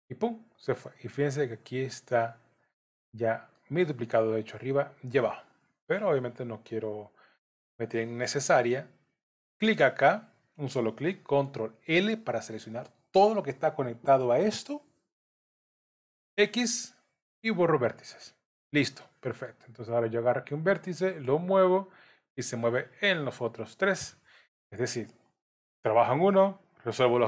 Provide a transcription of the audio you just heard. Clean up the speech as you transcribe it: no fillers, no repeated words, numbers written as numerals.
y ¡pum! Se fue. Y fíjense que aquí está ya mi duplicado hecho arriba y abajo. Pero obviamente no quiero meter innecesaria. Clic acá, un solo clic, control L para seleccionar todo lo que está conectado a esto. X y borro vértices. Listo, perfecto. Entonces ahora yo agarro aquí un vértice, lo muevo y se mueve en los otros tres. Es decir, trabajo en uno, resuelvo los